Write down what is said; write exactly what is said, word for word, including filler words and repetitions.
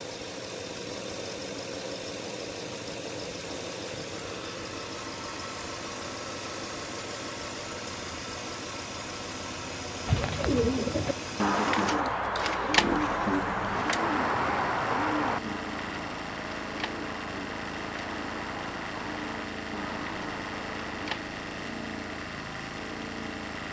(no speech)